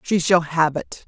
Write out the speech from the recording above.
She's your habit.